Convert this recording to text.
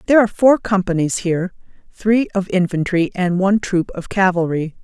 There are 4 companies here, 3 of infantry and 1 troop of cavalry.